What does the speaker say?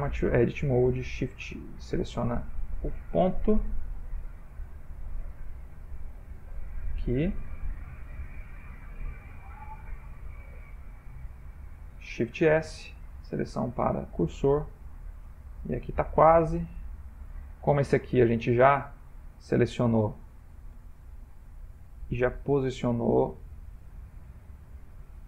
Edit Mode, Shift, seleciona o ponto aqui, Shift S, seleção para cursor, e aqui está quase. Como esse aqui a gente já selecionou e já posicionou